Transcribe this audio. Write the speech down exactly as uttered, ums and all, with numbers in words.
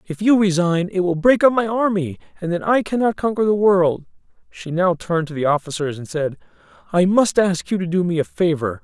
If you resign, it will break up my army, and then I cannot conquer the world." She now turned to the officers and said, "I must ask you to do me a favor.